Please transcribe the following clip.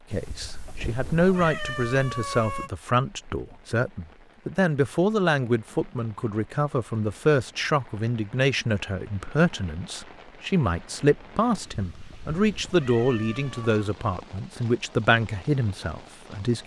case. She had no right to present herself at the front door, certain. But then, before the languid footman could recover from the first shock of indignation at her impertinence, she might slip past him and reach the door leading to those apartments in which the banker hid himself and his